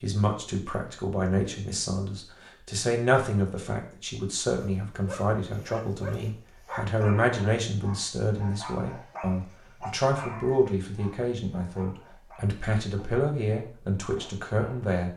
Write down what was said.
is much too practical by nature, Miss Sanders, to say nothing of the fact that she would certainly have confided her trouble to me, had her imagination been stirred in this way. A trifle broadly for the occasion, I thought, and patted a pillow here and twitched a curtain there,